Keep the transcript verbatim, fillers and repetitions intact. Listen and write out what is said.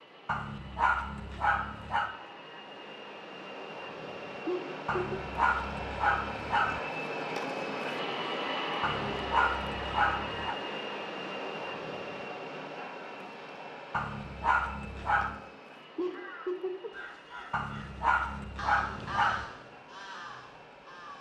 (no speech)